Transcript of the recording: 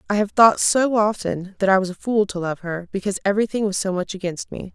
I have thought so often that I was a fool to love her, because everything was so much against me.